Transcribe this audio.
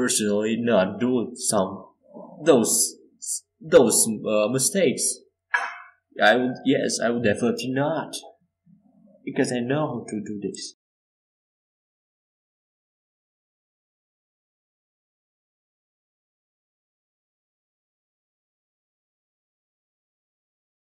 personally not do those mistakes. I would definitely not, because I know how to do this.